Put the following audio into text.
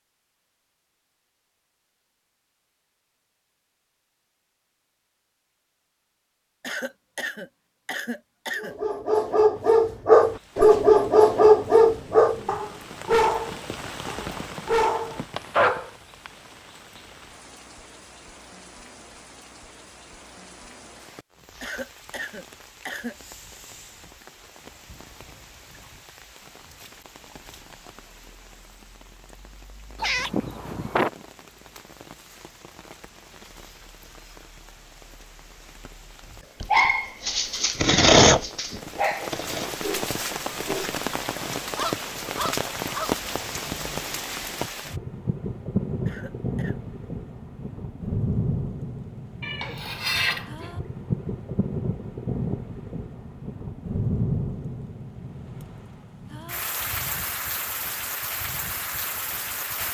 (no speech)